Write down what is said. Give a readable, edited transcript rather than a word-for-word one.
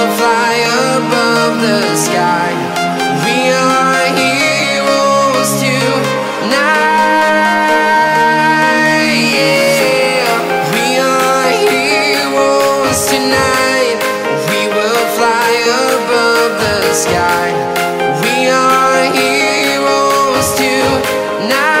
Fly above the sky. We are heroes tonight. Yeah, we are heroes tonight. We will fly above the sky. We are heroes tonight.